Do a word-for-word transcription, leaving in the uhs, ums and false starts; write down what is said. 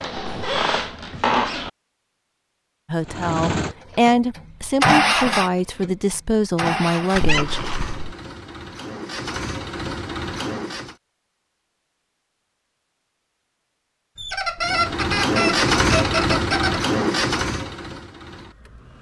hotel and simply provides for the disposal of my luggage.